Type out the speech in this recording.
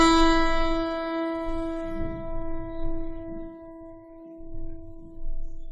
(no speech)